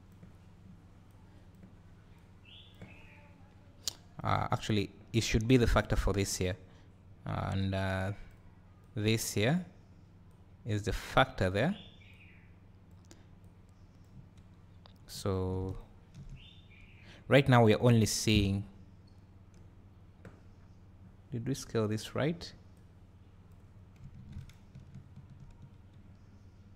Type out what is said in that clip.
Actually it should be the factor for this here, and this here is the factor there. So right now we are only seeing, did we scale this right?